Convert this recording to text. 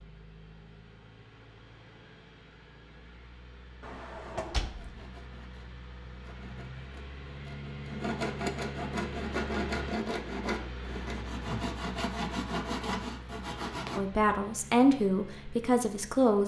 Battles, and who, because of his clothes,